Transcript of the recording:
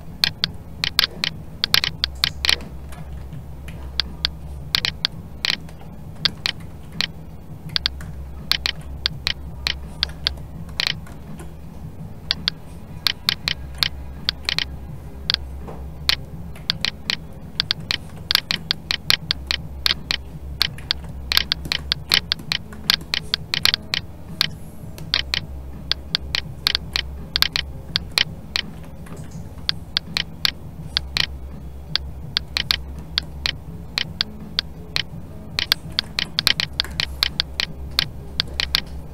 (no speech)